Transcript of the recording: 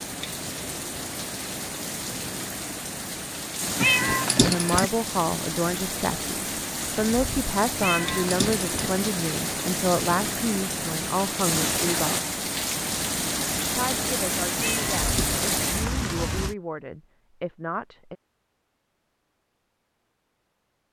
In a marble hall adorned with statues. From this he passed on through numbers of splendid rooms, until at last he reached one all hung with blue gauze. 5 civils are due down. If you will be rewarded. If not,